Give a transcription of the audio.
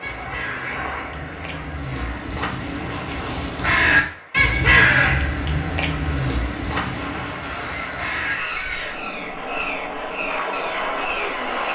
(no speech)